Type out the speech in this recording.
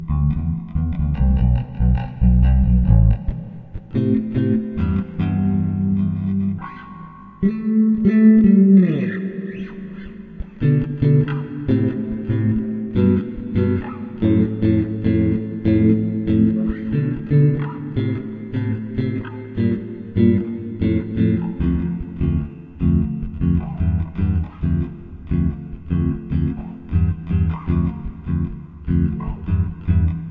(no speech)